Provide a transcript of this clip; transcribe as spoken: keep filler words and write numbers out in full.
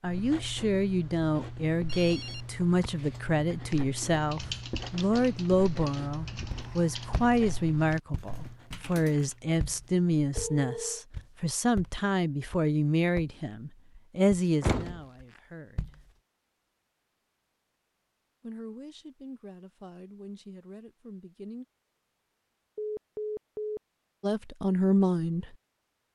Are you sure you don't irrigate too much of the credit to yourself? Lord Loughborough was quite as remarkable for his abstemiousness for some time before you married him, as he is now, I have heard. When her wish had been gratified, when she had read it from beginning, left on her mind.